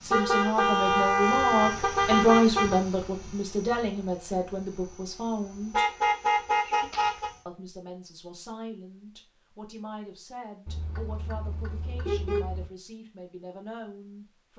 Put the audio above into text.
Simpson Harper made no remark, and Bryce remembered what Mr. Dellingham had said when the book was found. Mr. Menzies was silent. What he might have said, or what further provocation he might have received, may be never known.